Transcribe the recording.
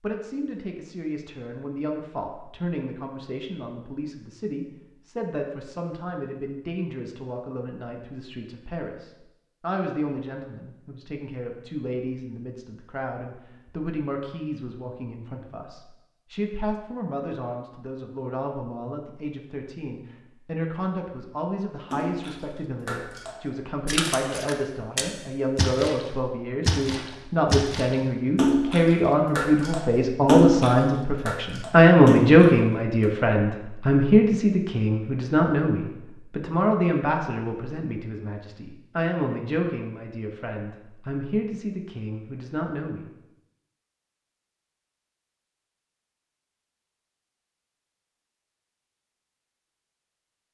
But it seemed to take a serious turn when the young fop, turning the conversation on the police of the city, said that for some time it had been dangerous to walk alone at night through the streets of Paris. I was the only gentleman, who was taking care of 2 ladies in the midst of the crowd, and the witty Marquise was walking in front of us. She had passed from her mother's arms to those of Lord Albemarle at the age of 13, and her conduct was always of the highest respectability. She was accompanied by her eldest daughter, a young girl of 12 years, who, notwithstanding her youth, carried on her beautiful face all the signs of perfection. "I am only joking, my dear friend. I am here to see the king, who does not know me, but tomorrow the ambassador will present me to his majesty." "I am only joking, my dear friend. I am here to see the king, who does not know me."